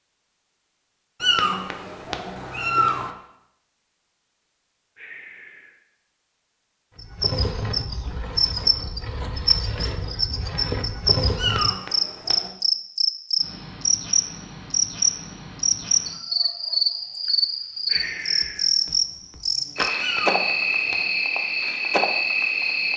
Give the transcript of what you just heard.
(no speech)